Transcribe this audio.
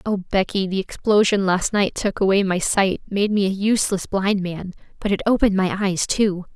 Oh, Becky, the explosion last night took away my sight, made me a useless blind man, but it opened my eyes too.